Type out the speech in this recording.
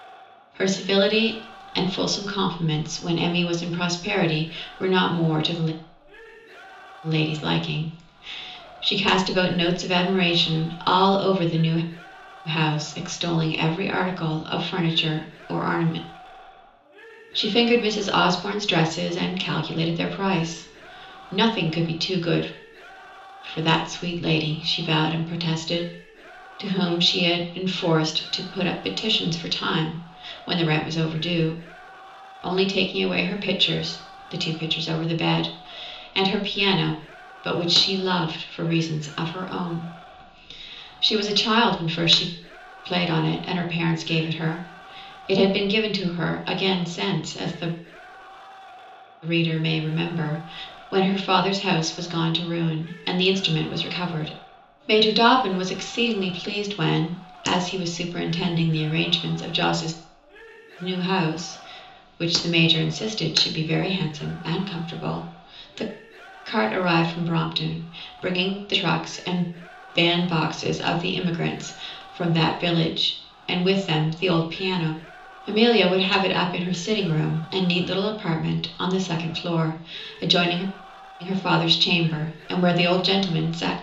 Her civility and fulsome compliments when Emmy was in prosperity were not more to the lady's liking. She cast about notes of admiration all over the new house, extolling every article of furniture or ornament. She fingered Mrs. Osborne's dresses and calculated their price. Nothing could be too good for that sweet lady, she vowed and protested, to whom she had been forced to put up petitions for time when the rent was overdue, only taking away her pictures, the 2 pictures over the bed, and her piano, but which she loved for reasons of her own. She was a child when first she played on it, and her parents gave it her. It had been given to her again since, as the reader may remember, when her father's house was gone to ruin, and the instrument was recovered. Major Dobbin was exceedingly pleased when, as he was superintending the arrangements of Joss's new house, which the Major insisted should be very handsome and comfortable, the cart arrived from Brompton, bringing the trucks and bandboxes of the immigrants from that village, and with them the old piano. Amelia would have it up in her sitting room and neat little apartment on the 2nd floor, adjoining her father's chamber, and where the old gentleman sat